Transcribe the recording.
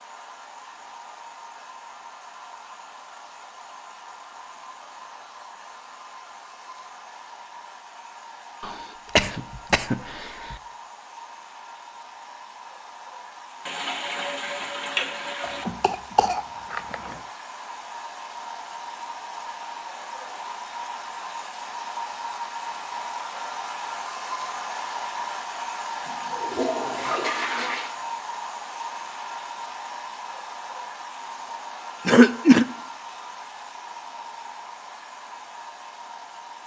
(no speech)